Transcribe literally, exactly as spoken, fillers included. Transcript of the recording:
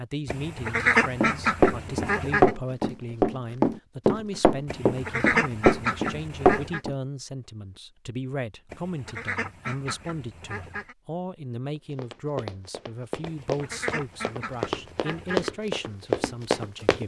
At these meetings, friends, artistically or poetically inclined, the time is spent in making comments and exchanging witty turns sentiments, to be read, commented on, and responded to, or in the making of drawings with a few bold strokes of the brush, in illustrations of some subject given.